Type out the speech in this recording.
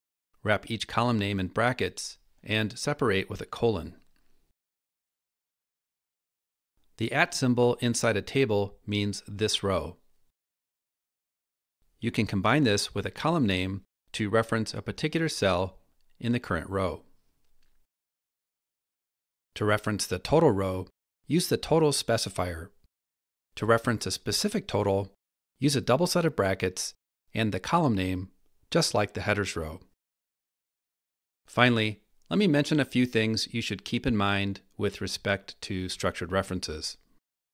Wrap each column name in brackets and separate with a colon. The @ symbol inside a table means this row. You can combine this with a column name to reference a particular cell in the current row. To reference the total row, use the total specifier. To reference a specific total, use a double set of brackets and the column name, just like the headers row. Finally, let me mention a few things you should keep in mind with respect to structured references.